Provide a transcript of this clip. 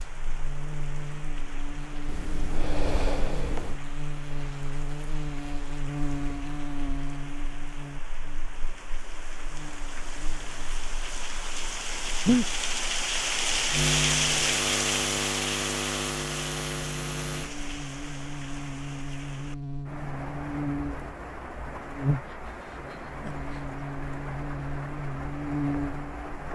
(no speech)